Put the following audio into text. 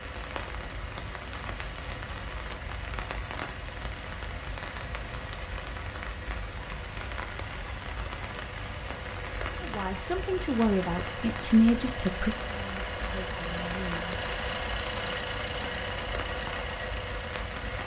Wife, something to worry about. It's near to the pretty.